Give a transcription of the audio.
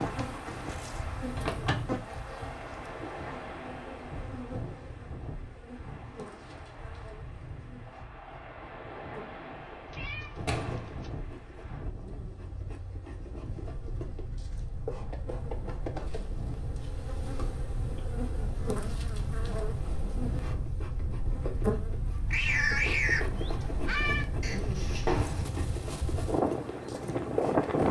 (no speech)